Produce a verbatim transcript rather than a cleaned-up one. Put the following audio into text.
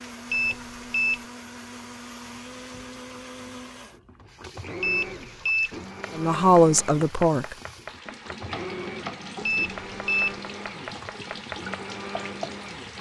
In the hollows of the park.